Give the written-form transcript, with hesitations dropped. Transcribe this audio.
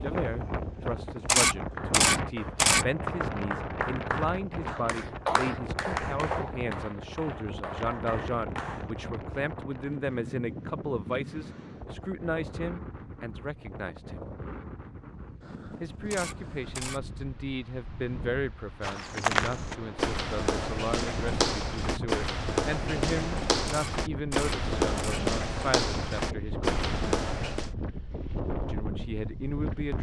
Delio thrust his bludgeon between his teeth, bent his knees, inclined his body, laid his 2 powerful hands on the shoulders of Jean Valjean, which were clamped within them as in a couple of vices, scrutinized him, and recognized him. His preoccupation must indeed have been very profound for him not to insist on this alarming rescue through the sewer, and for him not to even notice Jean Valjean's silence after his question, which he had inwardly